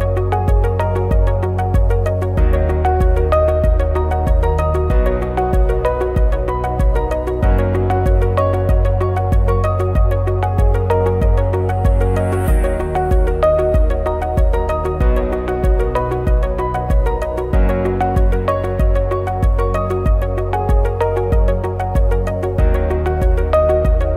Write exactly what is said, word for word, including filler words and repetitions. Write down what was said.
(no speech)